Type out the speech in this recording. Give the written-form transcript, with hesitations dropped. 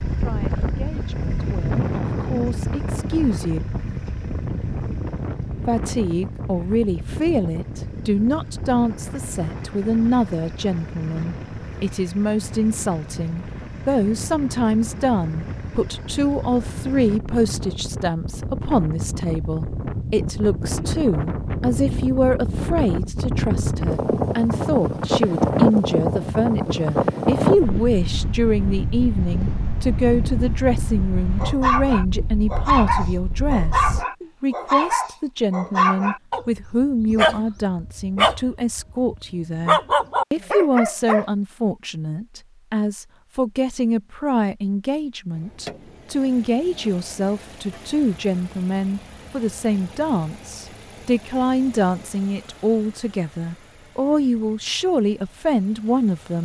Prior engagement will, of course, excuse you. Fatigue, or really feel it, do not dance the set with another gentleman. It is most insulting, though sometimes done. Put 2 or 3 postage stamps upon this table. It looks, too, as if you were afraid to trust her, and thought she would injure the furniture. If you wish, during the evening, to go to the dressing room to arrange any part of your dress, request the gentleman with whom you are dancing to escort you there. If you are so unfortunate as, forgetting a prior engagement, to engage yourself to 2 gentlemen for the same dance, decline dancing it altogether, or you will surely offend one of them.